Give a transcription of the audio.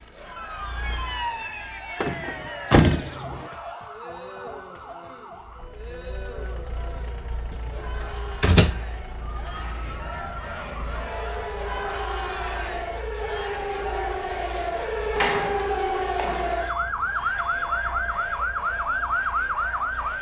(no speech)